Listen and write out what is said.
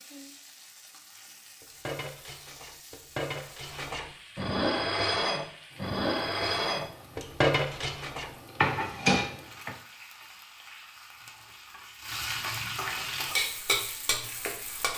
(no speech)